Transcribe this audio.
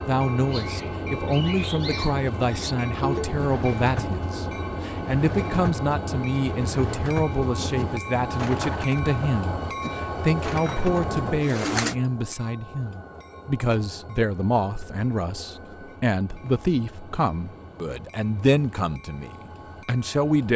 Thou knowest, if only from the cry of thy Son, how terrible that is. And if it comes not to me in so terrible a shape as that in which it came to him, think how poor to bear I am beside him. Because there the moth and rust and the thief come. Good, and then come to me. And shall we